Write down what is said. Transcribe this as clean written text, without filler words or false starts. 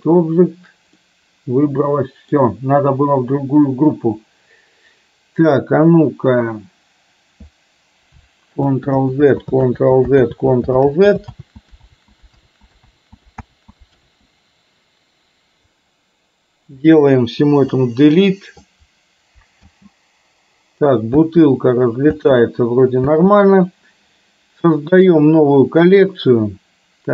Object. Выбралось все. Надо было в другую группу. Так, а ну-ка. Ctrl-Z, Ctrl-Z, Ctrl-Z. Делаем всему этому delete. Так, бутылка разлетается вроде нормально. Создаем новую коллекцию.